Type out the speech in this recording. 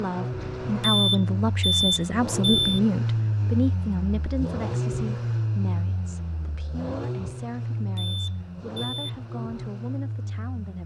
Love, an hour when voluptuousness is absolutely mute, beneath the omnipotence of ecstasy, Marius, the pure and seraphic Marius, would rather have gone to a woman of the town than have